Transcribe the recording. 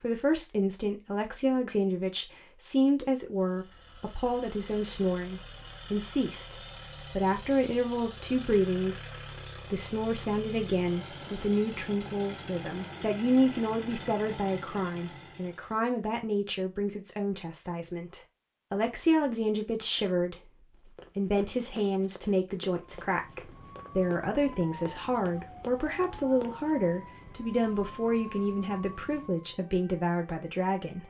For the first instant Alexey Alexandrovitch seemed as it were appalled at his own snoring, and ceased, but after an interval of 2 breathings the snore sounded again with a new tranquil rhythm. That union can only be severed by a crime, and a crime of that nature brings its own chastisement. Alexey Alexandrovitch shivered and bent his hands to make the joints crack. There are other things as hard, or perhaps a little harder, to be done before you can even have the privilege of being devoured by the dragon.